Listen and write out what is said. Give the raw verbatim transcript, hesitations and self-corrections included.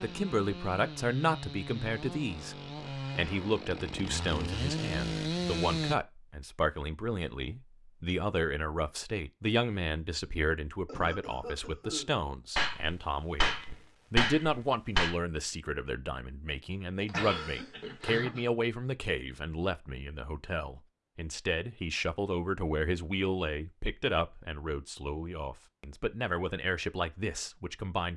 The Kimberly products are not to be compared to these. And he looked at the two stones in his hand, the one cut and sparkling brilliantly, the other in a rough state. The young man disappeared into a private office with the stones, and Tom waited. They did not want me to learn the secret of their diamond making, and they drugged me, carried me away from the cave, and left me in the hotel. Instead, he shuffled over to where his wheel lay, picked it up, and rode slowly off. But never with an airship like this, which combined